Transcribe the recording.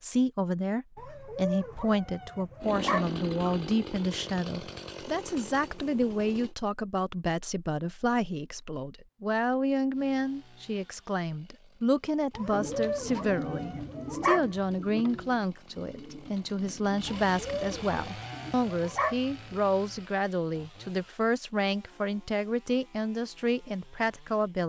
See over there?" And he pointed to a portion of the wall deep in the shadow. "That's exactly the way you talk about Betsy Butterfly," he exploded. "Well, young man," she exclaimed, looking at Buster severely. Still Johnnie Green clung to it and to his lunch basket as well. As he rose gradually to the first rank for integrity, industry, and practical ability.